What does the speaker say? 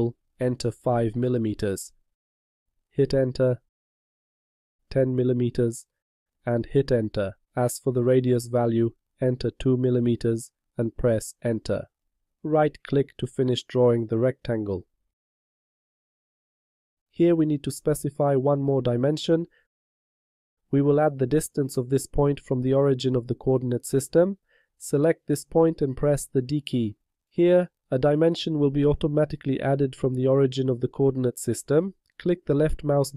enter 5 mm. Hit enter, 10 mm, and hit enter. As for the radius value, enter 2 mm and press enter. Right-click to finish drawing the rectangle. Here we need to specify one more dimension. We will add the distance of this point from the origin of the coordinate system. Select this point and press the D key. Here, a dimension will be automatically added from the origin of the coordinate system. Click the left mouse